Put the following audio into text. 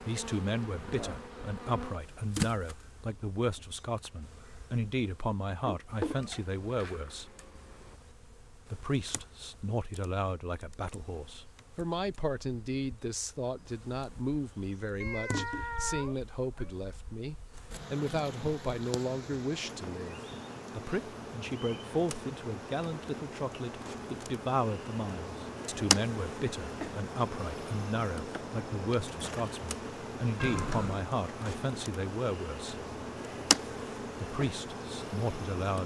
These two men were bitter and upright and narrow, like the worst of Scotsmen, and indeed, upon my heart, I fancy they were worse. The priest snorted aloud like a battle horse. For my part, indeed, this thought did not move me very much, seeing that hope had left me, and without hope I no longer wished to live. A prick, and she broke forth into a gallant little chocolate that devoured the miles. These two men were bitter and upright and narrow, like the worst of Scotsmen, and indeed, upon my heart, I fancy they were worse. The priest snorted aloud